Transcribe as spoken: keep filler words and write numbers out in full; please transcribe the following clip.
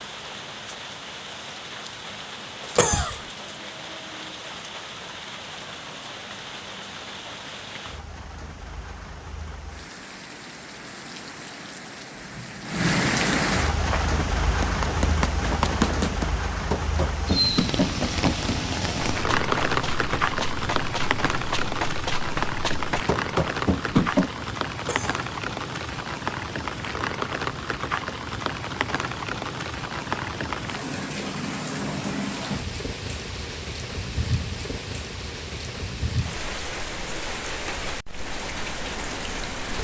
(no speech)